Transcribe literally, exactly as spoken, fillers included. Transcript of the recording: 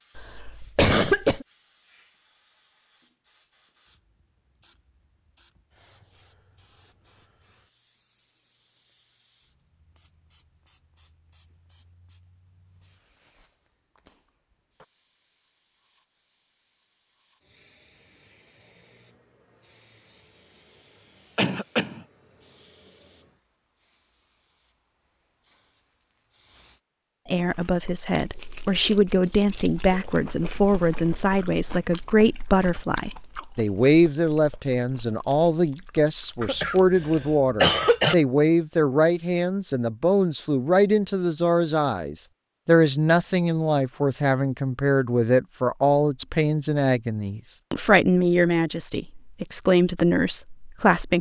air above his head, or she would go dancing backwards and forwards and sideways like a great butterfly. They waved their left hands, and all the guests were squirted with water. They waved their right hands, and the bones flew right into the Tsar's eyes. There is nothing in life worth having compared with it for all its pains and agonies. "Don't frighten me, your Majesty," exclaimed the nurse, clasping